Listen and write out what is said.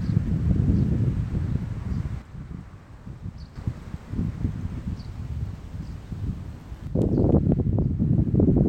(no speech)